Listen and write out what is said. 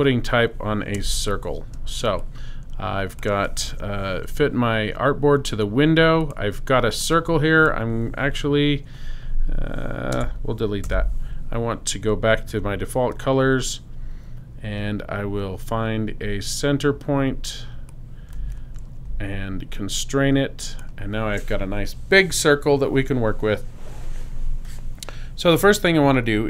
putting type on a circle. So I've got fit my artboard to the window. I've got a circle here. I'm actually we'll delete that. I want to go back to my default colors, and I will find a center point and constrain it, and now I've got a nice big circle that we can work with. So the first thing I want to do